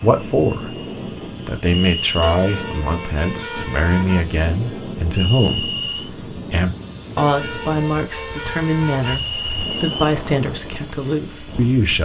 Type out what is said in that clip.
What for? That they may try a month hence to marry me again, and to whom? Awed by Mark's determined manner, the bystanders kept aloof. You shall